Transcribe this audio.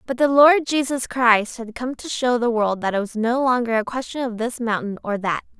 But the Lord Jesus Christ had come to show the world that it was no longer a question of this mountain or that,